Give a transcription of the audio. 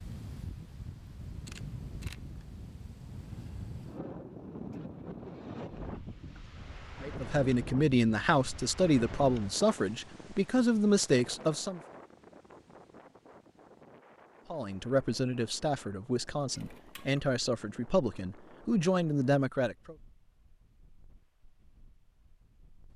Of having a committee in the House to study the problem of suffrage because of the mistakes of some. Calling to Representative Stafford of Wisconsin, anti-suffrage Republican, who joined in the Democratic protest.